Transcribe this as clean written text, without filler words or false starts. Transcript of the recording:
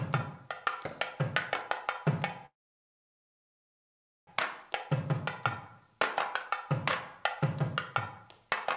(no speech)